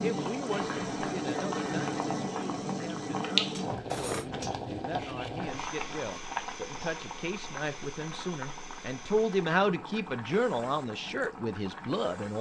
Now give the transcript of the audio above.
If we was to get another done, this would have to let our hands get well. Couldn't touch a case knife with him sooner, and told him how to keep a journal on the shirt with his blood and all.